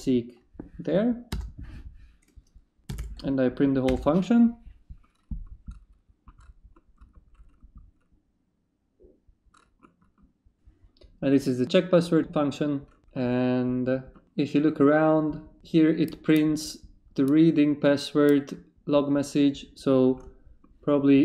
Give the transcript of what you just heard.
seek there, and I print the whole function. And this is the check password function, and if you look around here, it prints the reading password log message, so probably